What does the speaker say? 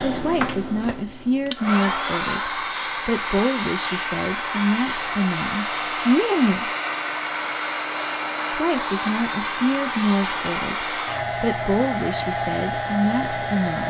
His wife was not afeard nor afraid, but boldly she said, and not anon, "Woo!" His wife was not afeard nor afraid, but boldly she said, and not anon.